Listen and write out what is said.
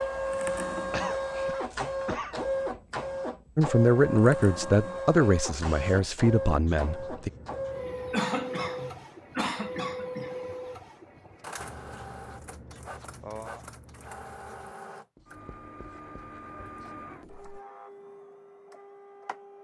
Learn from their written records that other races of mahairs feed upon men.